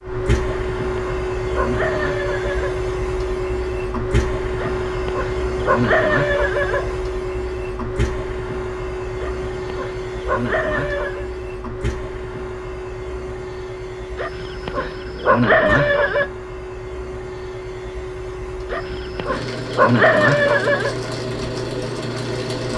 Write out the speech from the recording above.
(no speech)